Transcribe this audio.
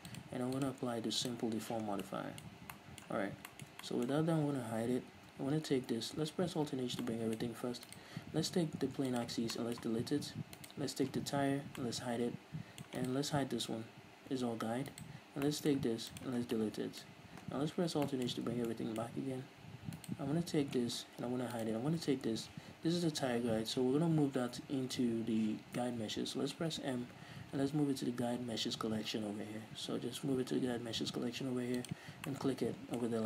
and I'm going to apply the simple deform modifier. Alright, so with that I'm going to hide it. I'm going to take this, let's press Alt and H to bring everything first. Let's take the plane axis and let's delete it. Let's take the tire and let's hide it, and let's hide this one, is all guide, and let's take this and let's delete it. Now let's press Alt and H to bring everything back again. I'm going to take this and I'm going to hide it. I'm going to take this is the tire guide, so we're going to move that into the guide meshes. So let's press M and let's move it to the guide meshes collection over here. So just move it to the guide meshes collection over here and click it over there.